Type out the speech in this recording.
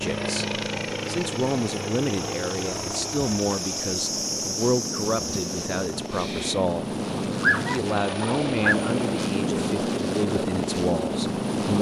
objects. Since Rome was a limited area, it's still more because the world corrupted without its proper Saul. He allowed no man under the age of 50 to live within its walls.